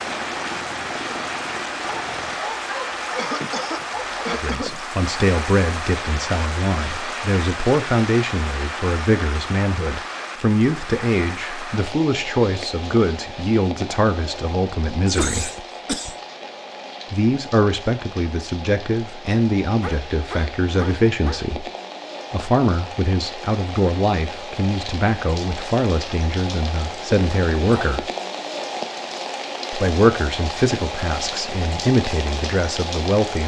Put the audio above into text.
On stale bread dipped in sour wine, there's a poor foundation laid for a vigorous manhood. From youth to age, the foolish choice of goods yields its harvest of ultimate misery. These are respectively the subjective and the objective factors of efficiency. A farmer with his out-of-door life can use tobacco with far less danger than the sedentary worker. By workers in physical tasks in imitating the dress of the wealthy